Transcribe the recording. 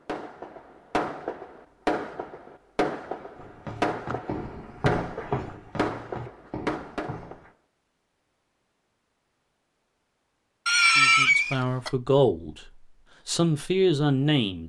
Power for gold. Some fears unnamed